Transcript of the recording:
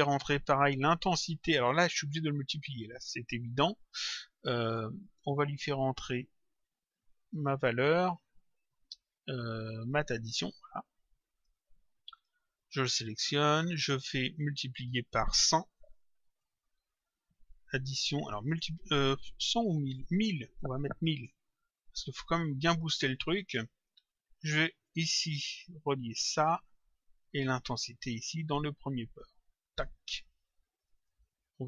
rentrer pareil l'intensité. Alors là, je suis obligé de le multiplier, là, c'est évident. On va lui faire rentrer ma valeur, math addition. Voilà. Je le sélectionne, je fais multiplier par 100. Addition, alors 100 ou 1000 1000, on va mettre 1000. Parce qu'il faut quand même bien booster le truc. Je vais ici relier ça et l'intensité ici dans le premier port. Tac.